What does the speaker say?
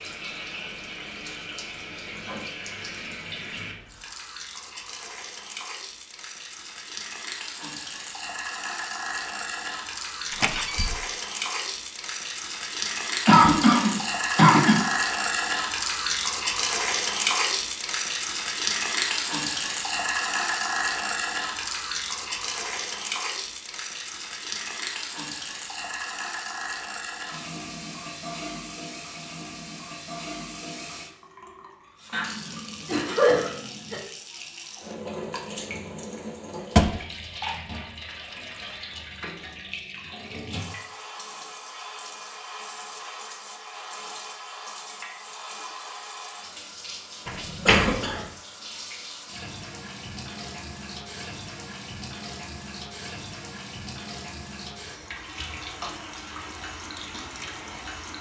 (no speech)